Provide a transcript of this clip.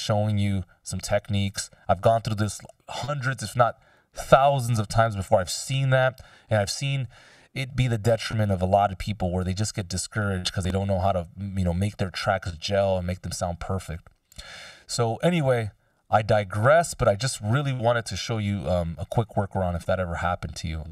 showing you some techniques. I've gone through this hundreds, if not thousands of times before. I've seen that, and I've seen it be the detriment of a lot of people where they just get discouraged because they don't know how to, make their tracks gel and make them sound perfect. So anyway, I digress, but I just really wanted to show you a quick workaround if that ever happened to you.